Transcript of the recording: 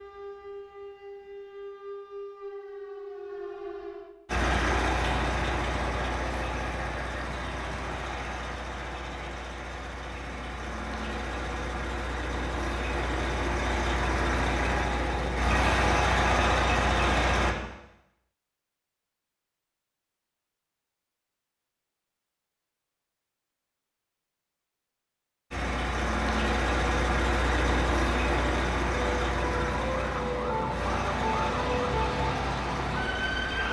(no speech)